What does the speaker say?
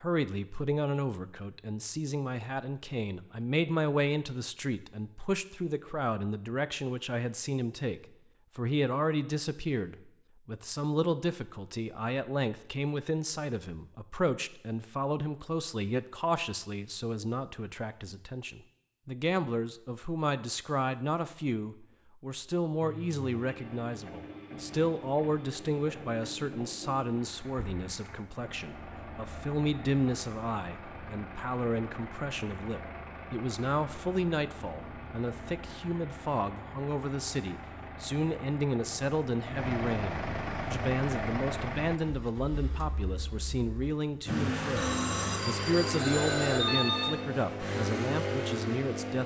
Hurriedly putting on an overcoat and seizing my hat and cane, I made my way into the street and pushed through the crowd in the direction which I had seen him take, for he had already disappeared. With some little difficulty I at length came within sight of him, approached, and followed him closely yet cautiously so as not to attract his attention. The gamblers, of whom I descried not a few, were still more easily recognizable. Still all were distinguished by a certain sodden swarthiness of complexion, a filmy dimness of eye, and pallor and compression of lip. It was now fully nightfall, and a thick humid fog hung over the city, soon ending in a settled and heavy rain. Large bands of the most abandoned of the London populace were seen reeling to and fro. The spirits of the old man again flickered up, as a lamp which is near its death